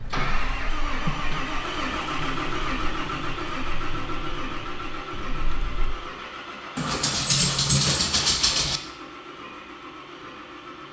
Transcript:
(no speech)